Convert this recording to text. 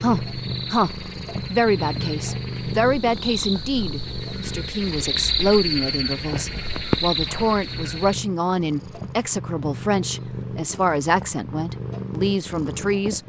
Very bad case. Very bad case indeed. Mr. King was exploding at intervals, while the torrent was rushing on in execrable French, as far as accent went. Leaves from the trees,